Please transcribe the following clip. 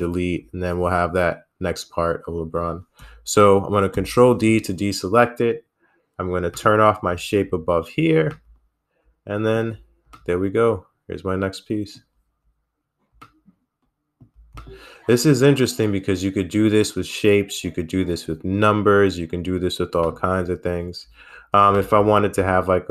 delete, and then we'll have that next part of LeBron. So I'm going to Control D to deselect it. I'm going to turn off my shape above here. And then there we go. Here's my next piece. This is interesting because you could do this with shapes. You could do this with numbers. You can do this with all kinds of things. If I wanted to have like